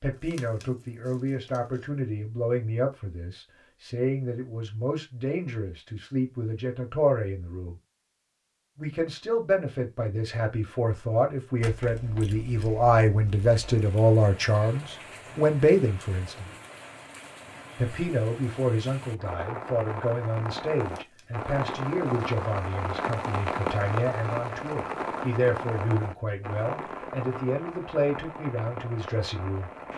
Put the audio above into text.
Peppino took the earliest opportunity of blowing me up for this, saying that it was most dangerous to sleep with a jettatore in the room. We can still benefit by this happy forethought if we are threatened with the evil eye when divested of all our charms, when bathing, for instance. Peppino, before his uncle died, thought of going on the stage, and passed a year with Giovanni and his company in Catania and on tour. He therefore knew him quite well, and at the end of the play took me round to his dressing room.